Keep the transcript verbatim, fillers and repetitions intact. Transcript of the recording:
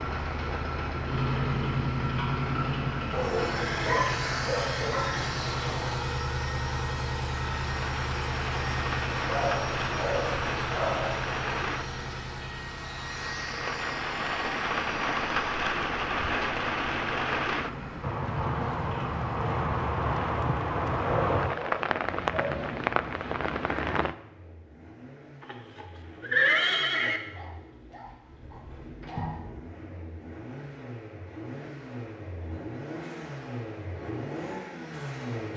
(no speech)